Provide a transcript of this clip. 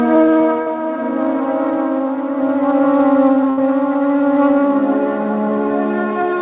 (no speech)